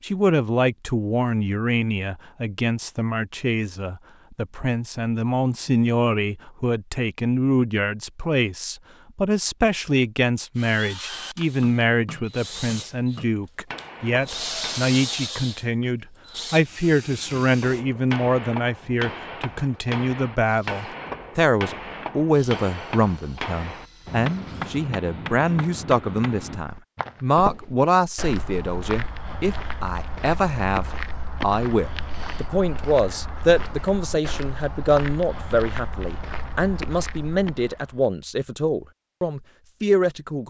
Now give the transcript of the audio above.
She would have liked to warn Urania against the Marchesa, the Prince, and the Monsignori who had taken Rudyard's place, but especially against marriage, even marriage with a prince and duke. Yet, Naichi continued, I fear to surrender even more than I fear to continue the battle. Tara was always of a grumbling tone, and she had a brand new stock of them this time. Mark what I say, Theodosia. If I ever have, I will. The point was that the conversation had begun not very happily, and must be mended at once, if at all. From theoretical